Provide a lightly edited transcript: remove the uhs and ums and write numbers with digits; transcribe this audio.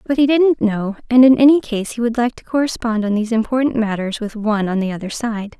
But he didn't know, and in any case he would like to correspond on these important matters with one on the other side.